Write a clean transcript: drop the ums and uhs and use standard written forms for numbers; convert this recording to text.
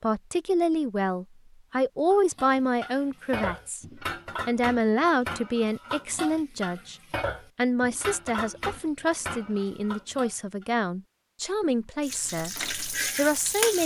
particularly well. I always buy my own cravats, and am allowed to be an excellent judge. And my sister has often trusted me in the choice of a gown. Charming place, sir. There are so many